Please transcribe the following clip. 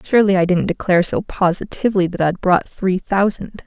Surely I didn't declare so positively that I'd brought 3,000.